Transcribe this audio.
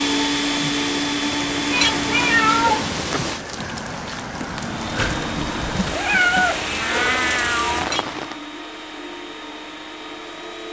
(no speech)